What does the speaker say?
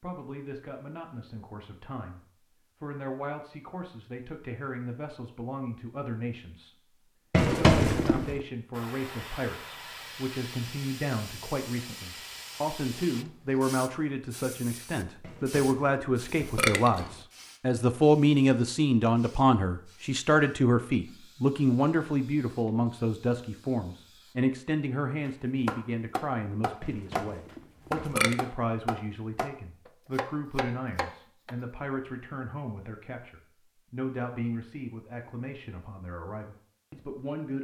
Probably this got monotonous in course of time, for in their wild sea courses they took to harrying the vessels belonging to other nations. This was the foundation for a race of pirates, which has continued down to quite recently. Often, too, they were maltreated to such an extent that they were glad to escape with their lives. As the full meaning of the scene dawned upon her, she started to her feet, looking wonderfully beautiful amongst those dusky forms, and extending her hands to me began to cry in the most piteous way. Ultimately, the prize was usually taken. The crew put in irons, and the pirates returned home with their capture, no doubt being received with acclamation upon their arrival. It's but one good